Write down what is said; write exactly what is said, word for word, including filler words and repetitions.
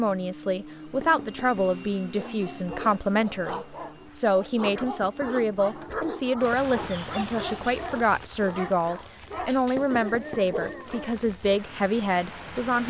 ceremoniously, without the trouble of being diffuse and complimentary. So he made himself agreeable, and Theodora listened until she quite forgot Sir Dugald, and only remembered Sabre, because his big, heavy head was on